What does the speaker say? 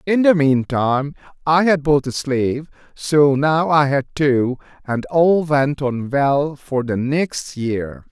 In the meantime, I had bought a slave, so now I had 2, and all went on well for the next year.